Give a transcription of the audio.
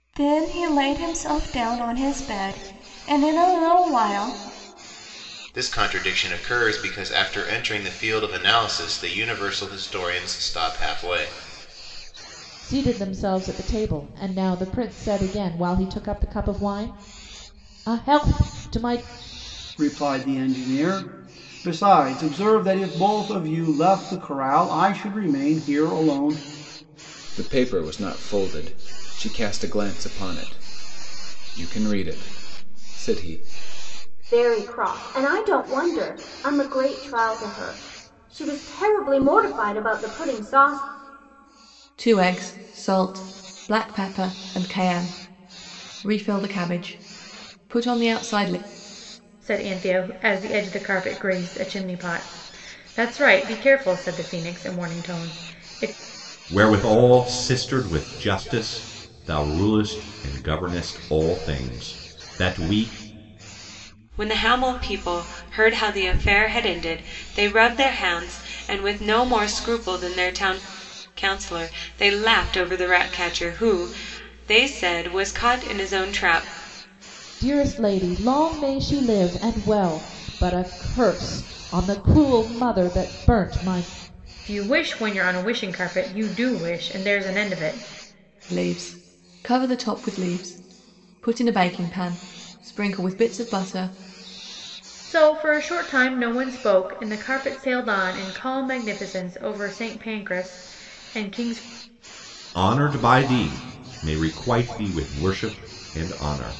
Then he laid himself down on his bed, and in a little while... This contradiction occurs because after entering the field of analysis, the universal historians stop halfway. Seated themselves at the table, and now the prince said again while he took up the cup of wine, "A health to my..." replied the engineer. "Besides, observe that if both of you left the corral, I should remain here alone." The paper was not folded. She cast a glance upon it. "You can read it," said he. Very cross, and I don't wonder. I'm a great trial to her. She was terribly mortified about the pudding sauce. 2 eggs, salt, black pepper, and cayenne. Refill the cabbage. Put on the outside lid," said Antheo, as the edge of the carpet grazed a chimney pot. "That's right, be careful," said the Phoenix in warning tones. "Wherewithal, sistered with justice, thou rulest and governest all things, that we..." When the Hamel people heard how the affair had ended, they rubbed their hands, and with no more scruple than their town councillor, they laughed over the rat-catcher, who, they said, was caught in his own trap. "Dearest lady, long may she live and well, but a curse on the cruel mother that burnt my..." If you wish when you're on a wishing carpet, you do wish, and there's an end of it. "Leaves. Cover the top with leaves. Put in a baking pan. Sprinkle with bits of butter." So for a short time no one spoke, and the carpet sailed on in calm magnificence over St. Pancras and King's... "Honored by thee, may requite thee with worship and honor."